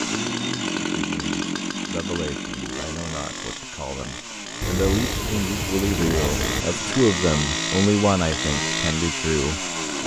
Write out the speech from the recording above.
revelations, I know not what to call them, and though each seems equally real, of two of them, only one, I think, can be true.